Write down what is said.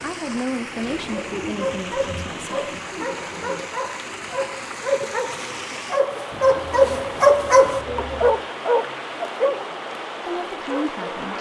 I had no inclination to do anything towards myself. Another time happened.